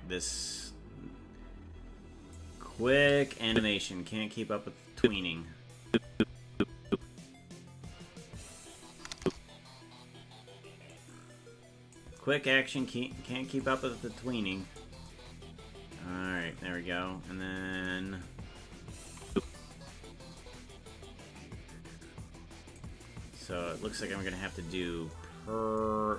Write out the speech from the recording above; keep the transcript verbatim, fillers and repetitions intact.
this quick animation. Can't keep up with tweening. Quick action, can't keep up with the tweening. Alright, there we go. And then... So it looks like I'm going to have to do per...